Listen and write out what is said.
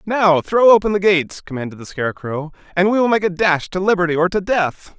"Now, throw open the gates," commanded the Scarecrow, "and we will make a dash to liberty or to death."